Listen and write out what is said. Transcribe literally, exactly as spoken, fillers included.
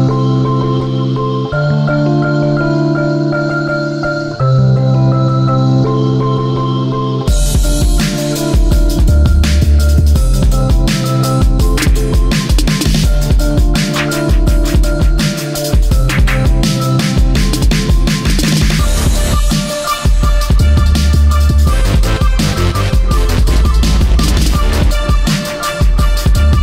(no speech)